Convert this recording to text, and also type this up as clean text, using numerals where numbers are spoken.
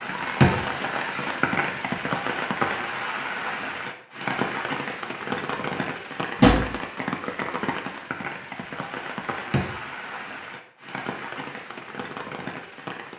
(no speech)